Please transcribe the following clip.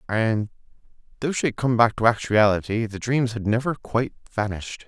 And though she had come back to actuality, the dreams had never quite vanished.